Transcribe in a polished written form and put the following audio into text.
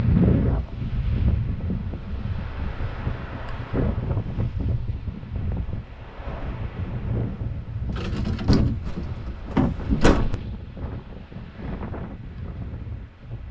(no speech)